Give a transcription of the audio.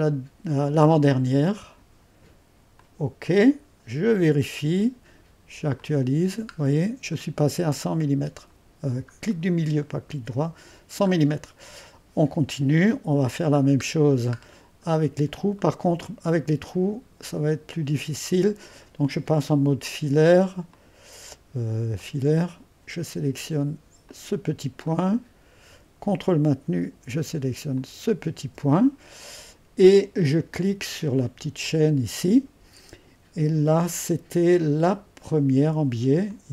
l'avant-dernière. OK, je vérifie, j'actualise. Vous voyez, je suis passé à 100 mm. Clic du milieu, pas clic droit, 100 mm. On continue, on va faire la même chose avec les trous. Par contre, avec les trous, ça va être plus difficile. Donc je passe en mode filaire. Je sélectionne ce petit point. CTRL maintenu, je sélectionne ce petit point. Et je clique sur la petite chaîne ici. Et là, c'était la première en biais.